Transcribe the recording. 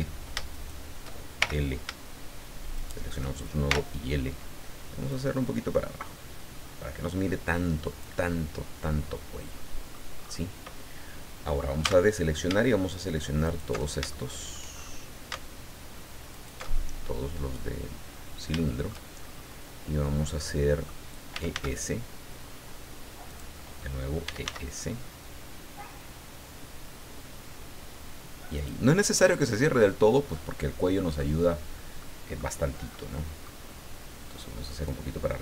L. Seleccionamos otro nodo y L. Vamos a hacerlo un poquito para abajo, para que no se mire tanto cuello, ¿sí? Ahora vamos a deseleccionar y vamos a seleccionar todos estos, todos los del cilindro, y vamos a hacer ES, de nuevo ES, y ahí. No es necesario que se cierre del todo, pues porque el cuello nos ayuda bastantito, ¿no? Entonces vamos a hacer un poquito para arriba.